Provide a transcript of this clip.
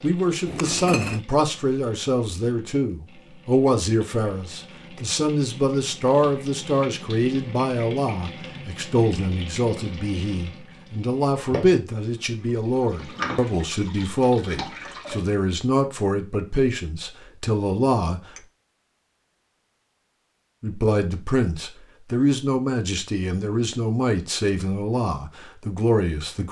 We worship the sun and prostrate ourselves there too. O Wazir Faris, the sun is but a star of the stars created by Allah, extolled and exalted be He, and Allah forbid that it should be a lord. Trouble should befall thee, so there is naught for it but patience, till Allah. Replied the prince, there is no majesty and there is no might save in Allah, the glorious, the